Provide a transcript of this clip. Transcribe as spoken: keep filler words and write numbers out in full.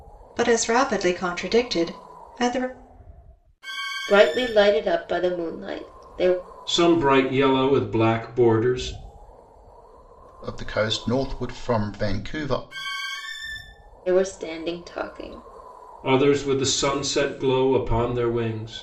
but as rapidly contradicted, and the brightly lighted up by the moonlight. They were some bright yellow with black borders. Of the coast northward from Vancouver. They were standing talking. Others with the sunset glow upon their wings.